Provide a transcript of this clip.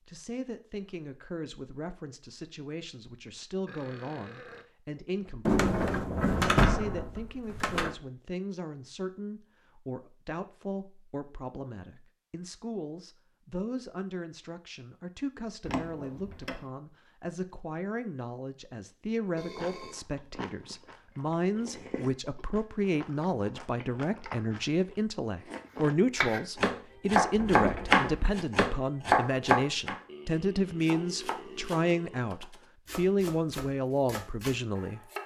To say that thinking occurs with reference to situations which are still going on and incomplete. To say that thinking occurs when things are uncertain or doubtful or problematic. In schools, those under instruction are too customarily looked upon as acquiring knowledge as theoretical spectators, minds which appropriate knowledge by direct energy of intellect. For neutrals, it is indirect and dependent upon imagination. Tentative means trying out, feeling one's way along provisionally.